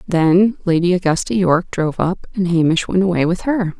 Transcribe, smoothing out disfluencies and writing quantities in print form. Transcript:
Then Lady Augusta York drove up, and Hamish went away with her.